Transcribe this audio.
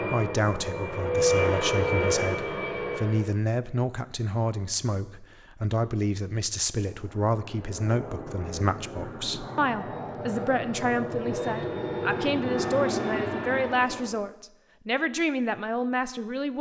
"I doubt it," replied the sailor, shaking his head, "for neither Neb nor Captain Harding smoke, and I believe that Mr. Spilett would rather keep his notebook than his matchbox." "Smile," as the Breton triumphantly said. "I came to this door tonight as the very last resort, never dreaming that my old master really